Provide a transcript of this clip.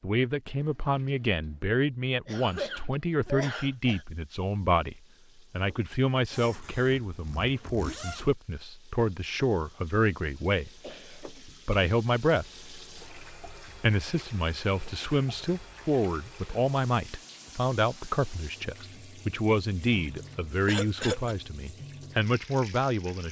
The wave that came upon me again buried me at once 20 or 30 feet deep in its own body, and I could feel myself carried with a mighty force and swiftness toward the shore a very great way. But I held my breath, and assisted myself to swim still forward with all my might, found out the carpenter's chest, which was indeed a very useful prize to me, and much more valuable than a